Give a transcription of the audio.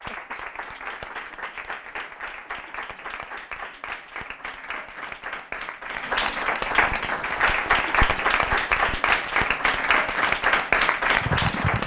(no speech)